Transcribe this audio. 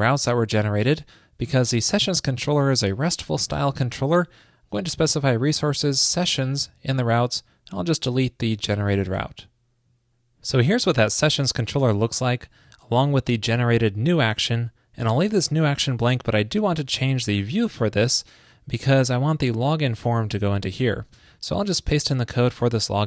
routes that were generated. Because the sessions controller is a RESTful style controller, I'm going to specify resources sessions in the routes, and I'll just delete the generated route. So here's what that sessions controller looks like, along with the generated new action, and I'll leave this new action blank, but I do want to change the view for this because I want the login form to go into here. So I'll just paste in the code for this login